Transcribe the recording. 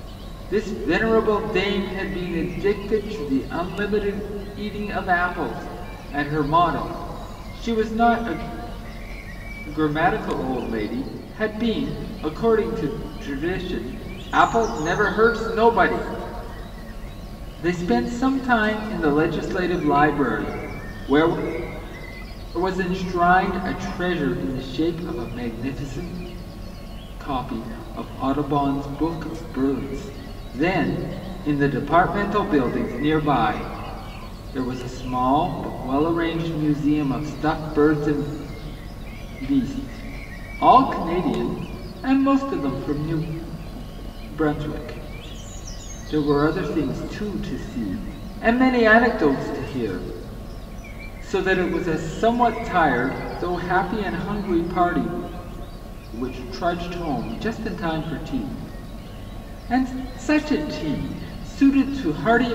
This venerable dame had been addicted to the unlimited eating of apples at her motto. She was not a grammatical old lady, had been, according to tradition, apples never hurts nobody. They spent some time in the legislative library, where was enshrined a treasure in the shape of a magnificent copy of Audubon's Book of Birds. Then, in the departmental buildings nearby, there was a small but well-arranged museum of stuffed birds and beasts, all Canadian, and most of them from New Brunswick. There were other things too to see, and many anecdotes to hear, so that it was a somewhat tired, though happy and hungry party which trudged home just in time for tea. And such a tea, suited to hearty